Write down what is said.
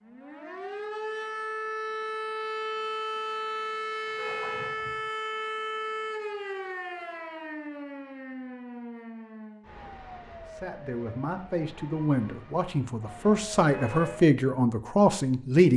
Sat there with my face to the window, watching for the first sight of her figure on the crossing leading